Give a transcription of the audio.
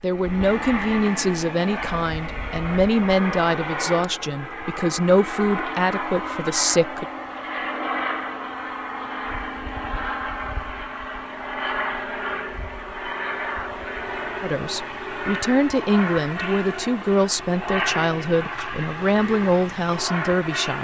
There were no conveniences of any kind, and many men died of exhaustion because no food adequate for the sick could. Returned to England, where the two girls spent their childhood in a rambling old house in Derbyshire.